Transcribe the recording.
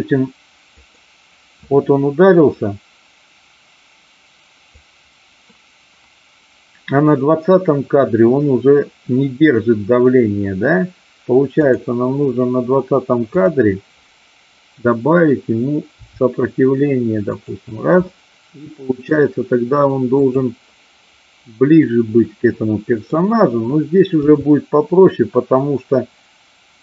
Вот он ударился. А на 20 кадре он уже не держит давление, да? Получается, нам нужно на 20 кадре добавить ему сопротивление, допустим, раз. И получается, тогда он должен ближе быть к этому персонажу. Но здесь уже будет попроще, потому что